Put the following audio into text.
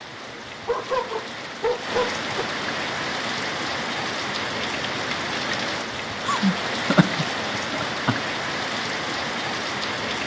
(no speech)